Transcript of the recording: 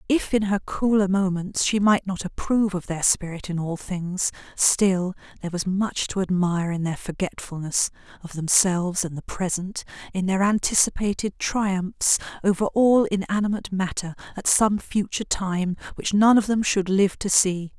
If in her cooler moments she might not approve of their spirit in all things, still there was much to admire in their forgetfulness of themselves and the present, in their anticipated triumphs over all inanimate matter at some future time which none of them should live to see.